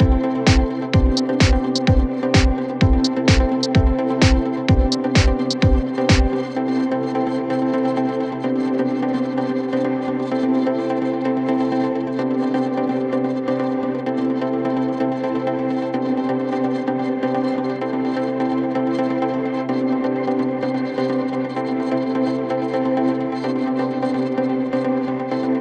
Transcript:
(no speech)